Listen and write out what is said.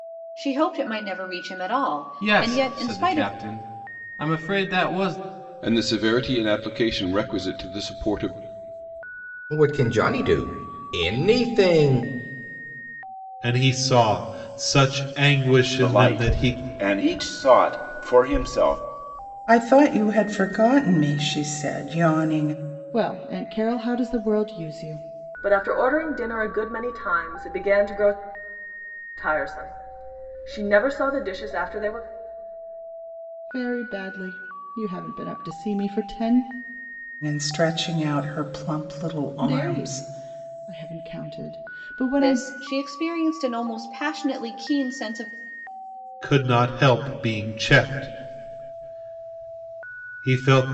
She hoped it might never reach him at all. Yes, and yet, in spite the captain. I'm afraid that was... And the severity and application requisite to the support of... What can Johnny do? Anything. And he saw such anguish in them that he... And each sought for himself. I thought you had forgotten me, she said, yawning. Well, Aunt Carol, how does the world use you? But after ordering dinner a good many times, it began to grow tiresome. She never saw the dishes after they were... Very badly. You haven't been up to see me for 10... And stretching out her plump little arms. I haven't counted. But when she experienced an almost passionately keen sense of... Could not help being checked. He felt